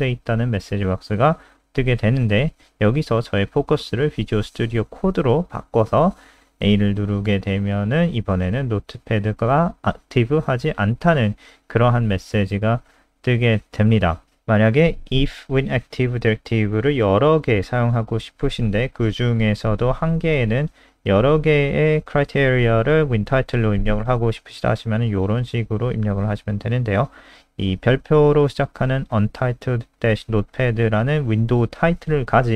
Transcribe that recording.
돼 있다는 메시지 박스가 뜨게 되는데, 여기서 저의 포커스를 비주얼 스튜디오 코드로 바꿔서 A를 누르게 되면은 이번에는 노트패드가 액티브하지 않다는 그러한 메시지가 뜨게 됩니다. 만약에 if when active 디렉티브를 여러 개 사용하고 싶으신데 그 중에서도 한 개에는 여러 개의 크라이테리아를 win title로 입력을 하고 싶으시다 하시면 이런 식으로 입력을 하시면 되는데요. 이 별표로 시작하는 untitled-notepad라는 윈도우 타이틀을 가진